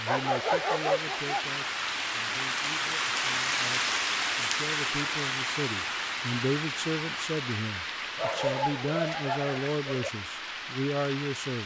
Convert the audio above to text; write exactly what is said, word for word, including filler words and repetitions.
Then they quickly overtake us and bring evil upon us and kill the people of the city. And David's servant said to him, It shall be done as our Lord wishes. We are your servants.